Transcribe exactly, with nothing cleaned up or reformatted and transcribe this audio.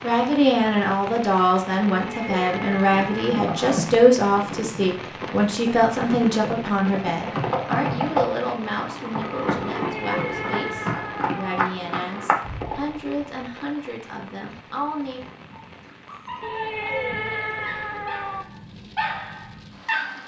Raggedy Ann and all the dolls then went to bed, and Raggedy had just dozed off to sleep when she felt something jump upon her bed. "Aren't you the little mouse who nibbled Jeanette's wax face?" Raggedy Ann asked. "Hundreds and hundreds of them, all named